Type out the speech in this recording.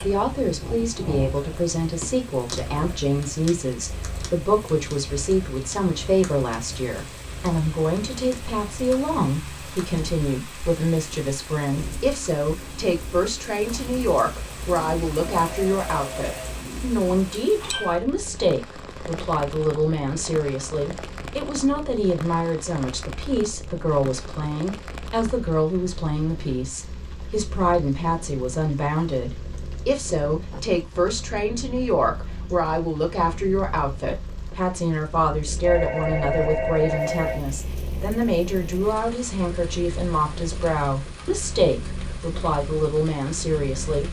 The author is pleased to be able to present a sequel to Aunt Jane's Nieces, the book which was received with so much favor last year. And I'm going to take Patsy along, he continued with a mischievous grin. If so, take first train to New York, where I will look after your outfit. No, indeed, quite a mistake, replied the little man seriously. It was not that he admired so much the piece the girl was playing, as the girl who was playing the piece. His pride in Patsy was unbounded. If so, take first train to New York, where I will look after your outfit. Patsy and her father stared at one another with grave intentness. Then the Major drew out his handkerchief and mopped his brow. Mistake, replied the little man seriously.